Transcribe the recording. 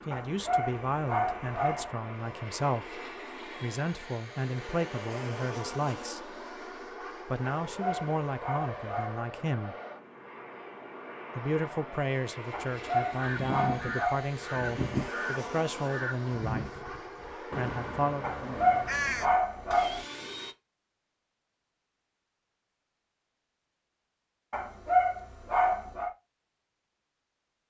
He had used to be violent and headstrong like himself, resentful and implacable in her dislikes, but now she was more like Monica than like him. The beautiful prayers of the Church had gone down with the departing soul to the threshold of a new life, and had followed